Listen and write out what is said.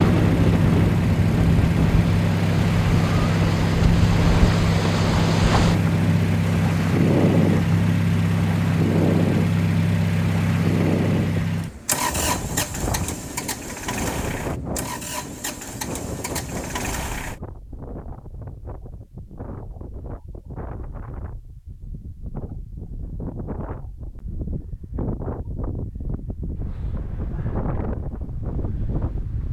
(no speech)